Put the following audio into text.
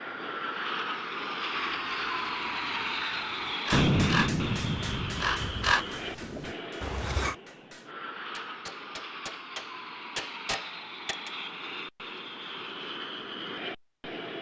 (no speech)